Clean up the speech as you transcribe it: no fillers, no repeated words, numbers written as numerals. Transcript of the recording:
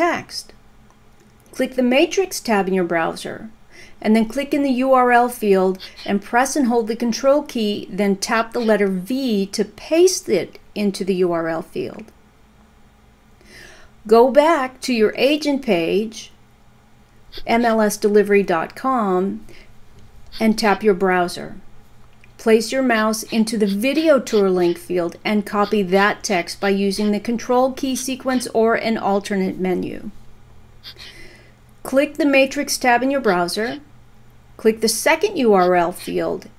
text. Click the Matrix tab in your browser, and then click in the URL field and press and hold the Control key, then tap the letter V to paste it into the URL field. Go back to your agent page, mlsdelivery.com, and tap your browser. Place your mouse into the Video Tour link field and copy that text by using the Control key sequence or an alternate menu. Click the Matrix tab in your browser, click the second URL field